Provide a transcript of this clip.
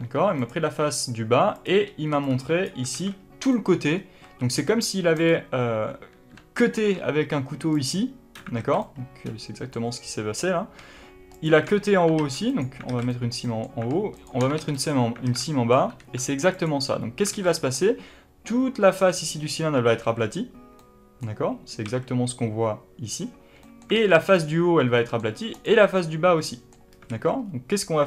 D'accord, il m'a pris la face du bas et il m'a montré ici tout le côté. Donc c'est comme s'il avait cuté avec un couteau ici. D'accord, donc c'est exactement ce qui s'est passé là. Il a cuté en haut aussi, donc on va mettre une cime en haut, on va mettre une cime en bas, et c'est exactement ça. Donc qu'est-ce qui va se passer? Toute la face ici du cylindre, elle va être aplatie. D'accord, c'est exactement ce qu'on voit ici. Et la face du haut, elle va être aplatie, et la face du bas aussi. D'accord, donc qu'est-ce qu'on va